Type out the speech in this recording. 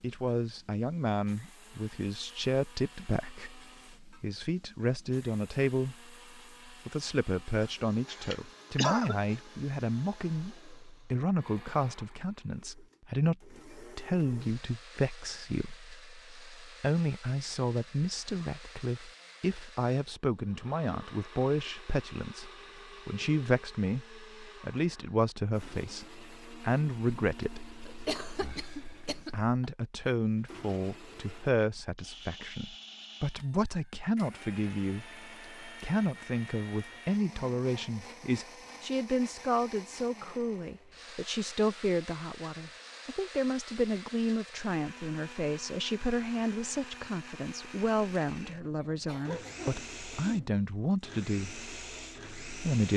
It was a young man with his chair tipped back. His feet rested on a table, with a slipper perched on each toe. To my eye, you had a mocking, ironical cast of countenance. I did not tell you to vex you. Only I saw that Mr. Ratcliffe... If I have spoken to my aunt with boyish petulance, when she vexed me, at least it was to her face, and regretted, and atoned for to her satisfaction. But what I cannot forgive you, cannot think of with any toleration, is... She had been scalded so cruelly that she still feared the hot water. I think there must have been a gleam of triumph in her face as she put her hand with such confidence well round her lover's arm. What I don't want to do... Let me do